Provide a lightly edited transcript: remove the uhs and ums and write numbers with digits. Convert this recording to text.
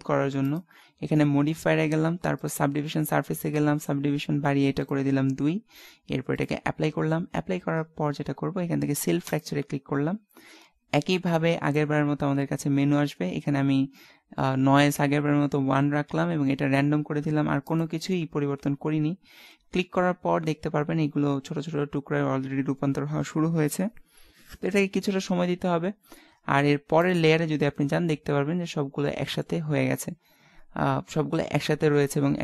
করার জন্য এখানে মডিফায়ারে গেলাম, তারপর সাবডিভিশন সারফেসে গেলাম, সাবডিভিশন বাড়িয়ে এটা করে দিলাম 2, এরপর এটাকে অ্যাপ্লাই করলাম। অ্যাপ্লাই করার পর যেটা করব এখান থেকে সেলফ ফ্র্যাকচারে ক্লিক করলাম। একইভাবে আগেরবারের মতো আমাদের কাছে মেনু আসবে। এখানে আমি নয়েজ আগেরবারের মতো 1 রাখলাম এবং এটা র্যান্ডম করে দিলাম, আর কোনো কিছুই পরিবর্তন করিনি। ক্লিক করার পর দেখতে পারবেন এগুলো ছোট ছোট টুকরায় অলরেডি রূপান্তর হওয়া শুরু হয়েছে। তো এটাকে কিছুটা সময় দিতে হবে। আর এর পরের লেয়ারে যদি আপনি যান দেখতে পারবেন যে সবগুলো একসাথে হয়ে গেছে, সবগুলো একসাথে রয়েছে এবং